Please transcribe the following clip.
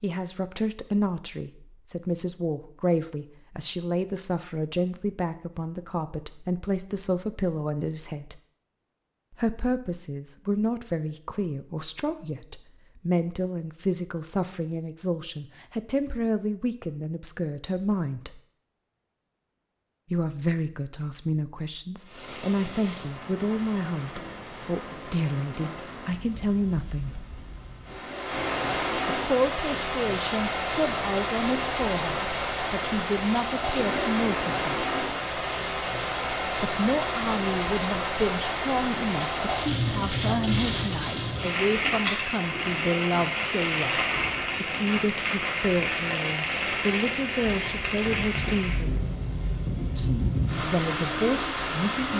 "He has ruptured an artery," said Mrs. Waugh, gravely, as she laid the sufferer gently back upon the carpet and placed the sofa pillow under his head. Her purposes were not very clear or strong yet. Mental and physical suffering and exhaustion had temporarily weakened and obscured her mind. "You are very good to ask me no questions, and I thank you with all my heart, for, dear lady, I can tell you nothing." The cold perspiration stood out on his forehead, but he did not appear to notice it. If no army would have been strong enough to keep Arthur and his knights away from the country they loved so well. If Edith had spared her, the little girl she carried her to England. The devoted Mrs.